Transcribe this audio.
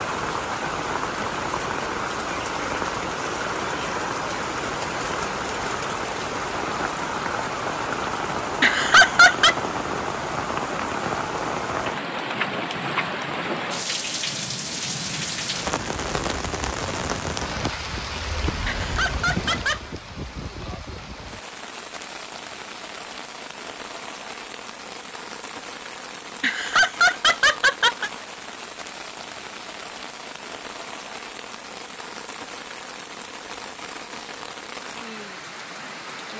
(no speech)